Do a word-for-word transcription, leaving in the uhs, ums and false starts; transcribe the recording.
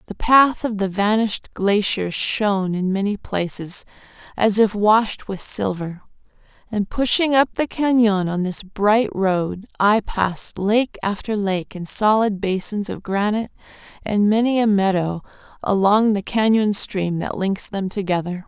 The path of the vanished glaciers shone in many places as if washed with silver, and pushing up the cañon on this bright road, I passed lake after lake and solid basins of granite and many a meadow along the cañon stream that links them together.